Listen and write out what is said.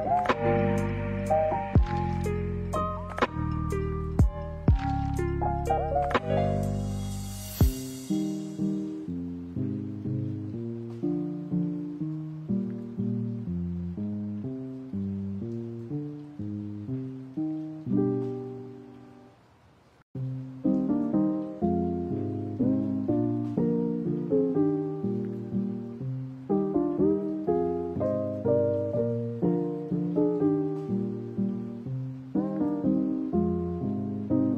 (no speech)